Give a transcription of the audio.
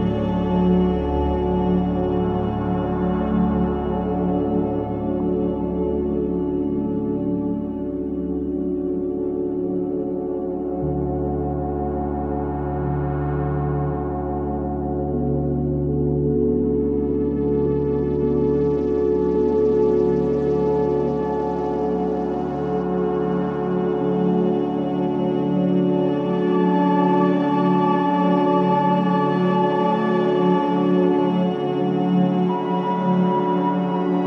(no speech)